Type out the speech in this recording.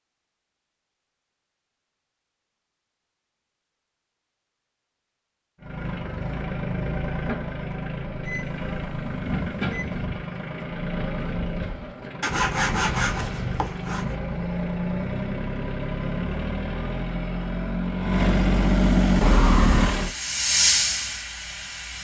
(no speech)